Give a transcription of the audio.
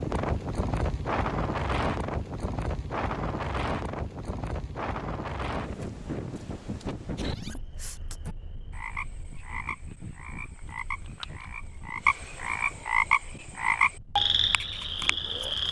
(no speech)